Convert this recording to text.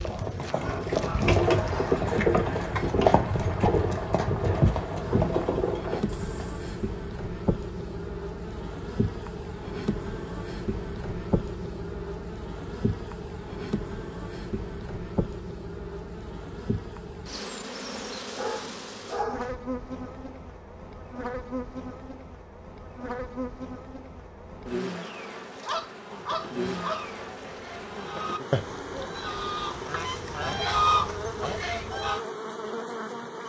(no speech)